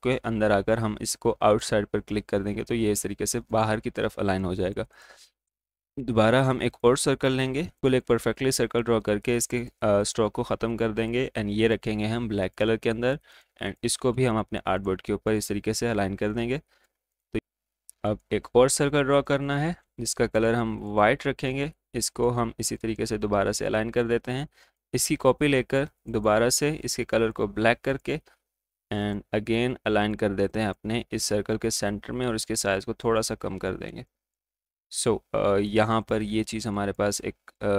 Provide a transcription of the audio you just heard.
के अंदर आकर हम इसको आउटसाइड पर क्लिक कर देंगे तो ये इस तरीके से बाहर की तरफ अलाइन हो जाएगा। दोबारा हम एक और सर्कल लेंगे, कुल एक परफेक्टली सर्कल ड्रॉ करके इसके स्ट्रोक को ख़त्म कर देंगे एंड ये रखेंगे हम ब्लैक कलर के अंदर एंड इसको भी हम अपने आर्टबोर्ड के ऊपर इस तरीके से अलाइन कर देंगे। तो अब एक और सर्कल ड्रॉ करना है जिसका कलर हम वाइट रखेंगे, इसको हम इसी तरीके से दोबारा से अलाइन कर देते हैं। इसकी कॉपी लेकर दोबारा से इसके कलर को ब्लैक करके एंड अगेन अलाइन कर देते हैं अपने इस सर्कल के सेंटर में और इसके साइज़ को थोड़ा सा कम कर देंगे। सो यहाँ पर ये चीज़ हमारे पास एक